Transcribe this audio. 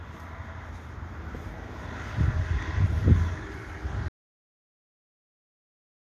(no speech)